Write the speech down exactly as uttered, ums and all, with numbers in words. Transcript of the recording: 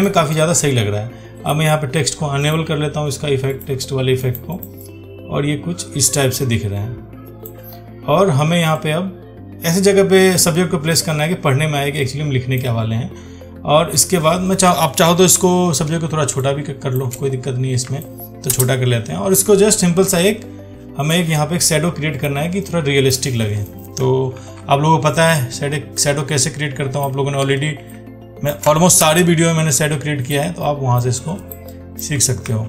में काफ़ी ज़्यादा सही लग रहा है। अब मैं यहाँ पे टेक्स्ट को अनेबल कर लेता हूँ, इसका इफेक्ट, टेक्स्ट वाले इफेक्ट को, और ये कुछ इस टाइप से दिख रहा है। और हमें यहाँ पे अब ऐसी जगह पे सब्जेक्ट को प्लेस करना है कि पढ़ने में आए कि एक्चुअली हम लिखने के वाले हैं। और इसके बाद मैं चाह आप चाहो तो इसको सब्जेक्ट को थोड़ा छोटा भी कर लो, कोई दिक्कत नहीं है इसमें, तो छोटा कर लेते हैं। और इसको जस्ट सिंपल सा एक हमें एक यहाँ पे एक शैडो क्रिएट करना है कि थोड़ा रियलिस्टिक लगे। तो आप लोगों को पता है शैडो शैडो कैसे क्रिएट करता हूँ, आप लोगों ने ऑलरेडी, मैं ऑलमोस्ट सारी वीडियो में मैंने शैडो क्रिएट किया है, तो आप वहाँ से इसको सीख सकते हो।